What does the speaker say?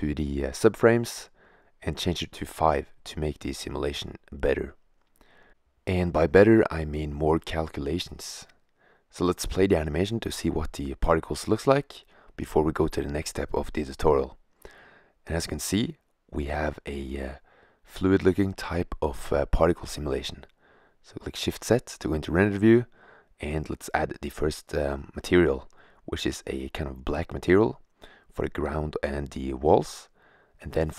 to the subframes and change it to 5 to make the simulation better. And by better, I mean more calculations. So let's play the animation to see what the particles looks like before we go to the next step of the tutorial. And as you can see, we have a fluid looking type of particle simulation. So click Shift Z to go into render view, and let's add the first material, which is a kind of black material for the ground and the walls. And then